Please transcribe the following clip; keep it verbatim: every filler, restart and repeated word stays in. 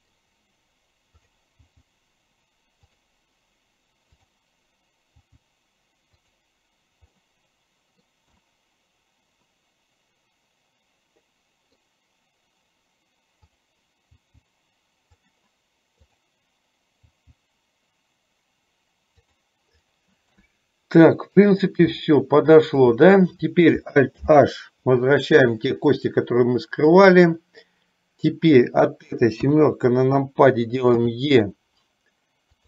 Так, в принципе, все подошло, да? Теперь Alt-H. Возвращаем те кости, которые мы скрывали. Теперь от этой семерка на нампаде делаем E.